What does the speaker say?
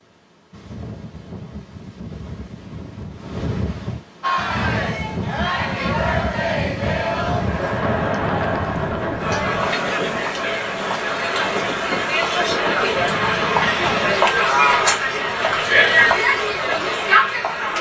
(no speech)